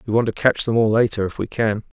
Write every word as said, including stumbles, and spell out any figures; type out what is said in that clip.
We want to catch them all later if we can.